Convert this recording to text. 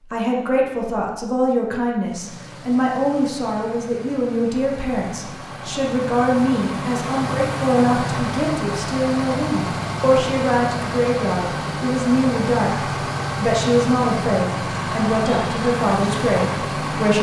I had grateful thoughts of all your kindness, and my only sorrow was that you and your dear parents should regard me as ungrateful enough to be guilty of stealing your ring. Or she arrived at the graveyard. It was nearly dark, but she was not afraid, and went up to her father's grave, where she